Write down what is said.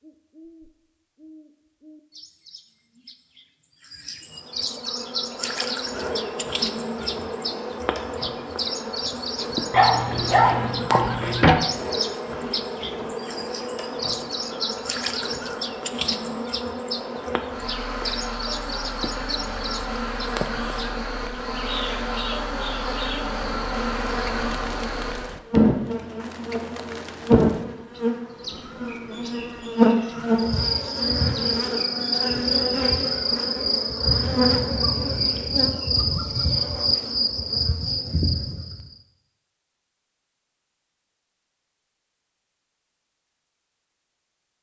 (no speech)